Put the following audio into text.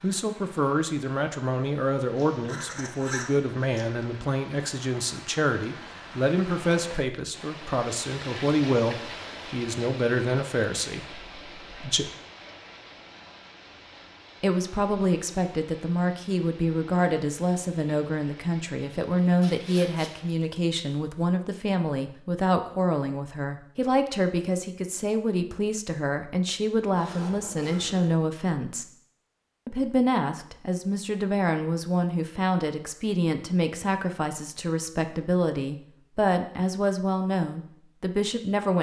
Whoso prefers either matrimony or other ordinance before the good of man and the plain exigence of charity, let him profess Papist or Protestant or what he will, he is no better than a Pharisee. It was probably expected that the Marquis would be regarded as less of an ogre in the country if it were known that he had had communication with one of the family without quarreling with her. He liked her because he could say what he pleased to her, and she would laugh and listen and show no offense. It had been asked, as Mr. de Baron was one who found it expedient to make sacrifices to respectability, but, as was well known, the bishop never went